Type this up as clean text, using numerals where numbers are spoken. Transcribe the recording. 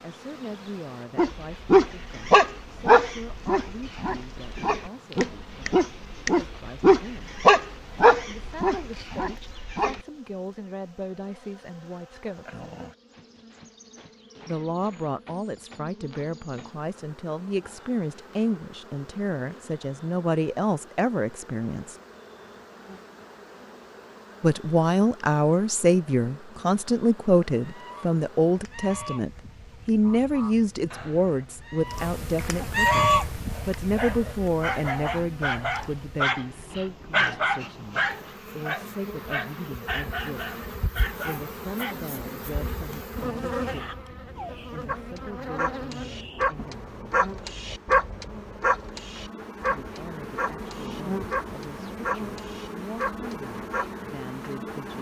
As certain as we are that Christ was the Son, so sure ought we to be that we also be Christ, because Christ is in us. In the center of the stage sat some girls in red bodices and white skirts. The law brought all its fright to bear upon Christ until he experienced anguish and terror such as nobody else ever experienced. But while our Savior constantly quoted from the Old Testament, he never used its words without definite purpose. But never before and never again would there be so great searching or sacred a reading as this, when the Son of God read from his own in the simple village